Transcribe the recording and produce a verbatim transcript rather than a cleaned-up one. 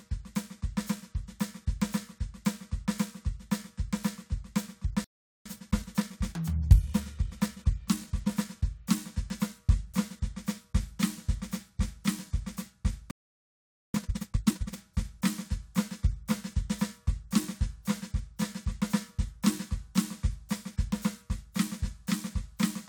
(no speech)